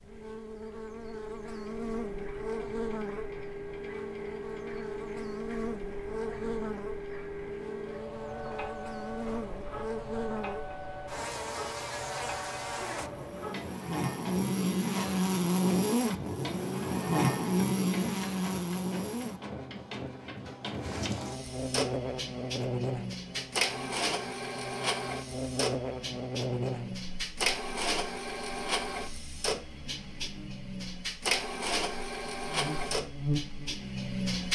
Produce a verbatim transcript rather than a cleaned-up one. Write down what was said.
(no speech)